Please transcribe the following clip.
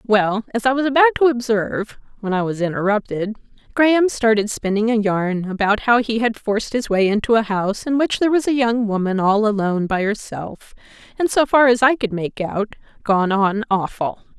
Well, as I was about to observe, when I was interrupted, Graham started spinning a yarn about how he had forced his way into a house in which there was a young woman all alone by herself, and so far as I could make out, gone on awful.